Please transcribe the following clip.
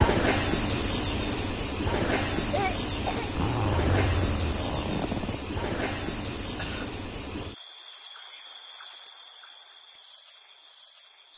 (no speech)